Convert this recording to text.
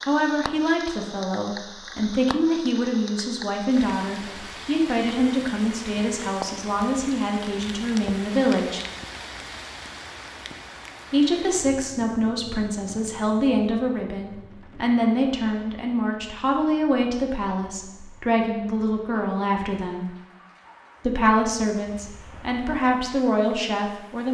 However, he liked the fellow, and thinking that he would amuse his wife and daughter, he invited him to come and stay at his house as long as he had occasion to remain in the village. Each of the 6 snub-nosed princesses held the end of a ribbon, and then they turned and marched haughtily away to the palace, dragging the little girl after them. The palace servants, and perhaps the royal chef or the